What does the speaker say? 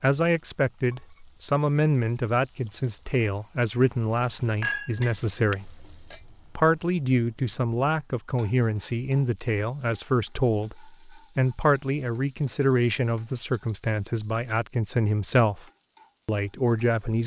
As I expected, some amendment of Atkinson's tale as written last night is necessary, partly due to some lack of coherency in the tale as first told, and partly a reconsideration of the circumstances by Atkinson himself. Light or Japanese